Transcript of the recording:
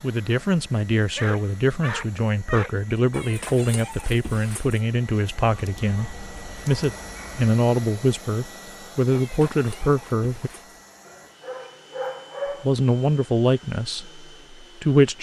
With a difference, my dear sir, with a difference, rejoined Perker, deliberately folding up the paper and putting it into his pocket again. Miss it, in an audible whisper, whether the portrait of Perker wasn't a wonderful likeness, to which